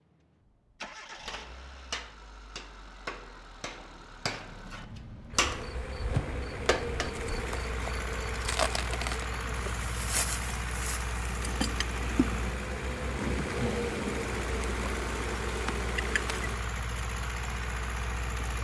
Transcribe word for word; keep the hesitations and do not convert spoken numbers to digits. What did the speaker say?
(no speech)